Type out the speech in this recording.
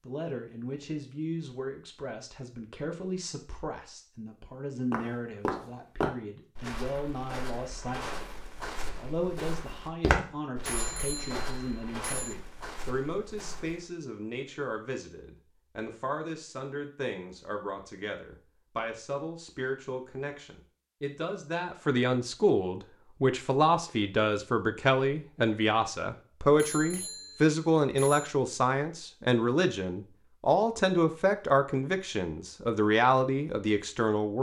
The letter in which his views were expressed has been carefully suppressed in the partisan narratives of that period and well nigh lost sight of, although it does the highest honor to its patriotism and integrity. The remotest spaces of nature are visited, and the farthest sundered things are brought together by a subtle spiritual connection. It does that for the unschooled, which philosophy does for Berkeley and Vyasa. Poetry, physical and intellectual science, and religion all tend to affect our convictions of the reality of the external world.